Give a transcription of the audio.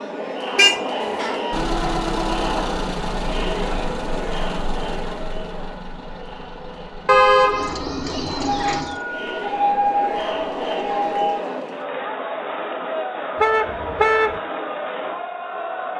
(no speech)